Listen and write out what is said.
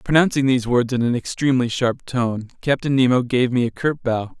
Pronouncing these words in an extremely sharp tone, Captain Nemo gave me a curt bow.